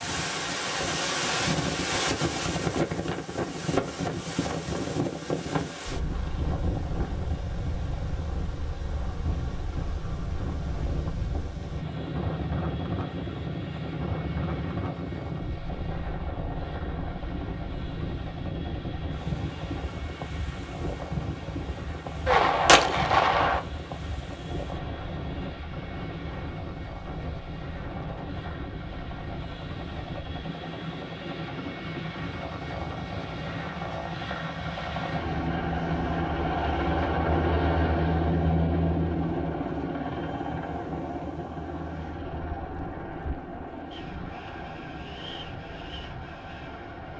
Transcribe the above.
(no speech)